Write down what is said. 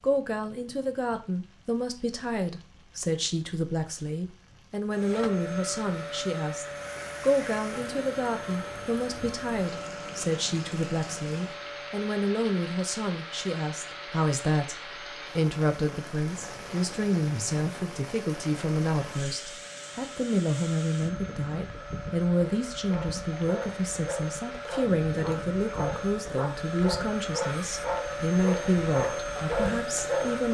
"Go, girl, into the garden, thou must be tired," said she to the black slave, and when alone with her son, she asked, "Go, girl, into the garden, thou must be tired," said she to the black slave, and when alone with her son, she asked, "How is that?" interrupted the prince, restraining himself with difficulty from an outburst. Had the miller whom I remembered died, and were these changes the work of his successor? Fearing that if the liquor caused them to lose consciousness, they might be robbed, or perhaps even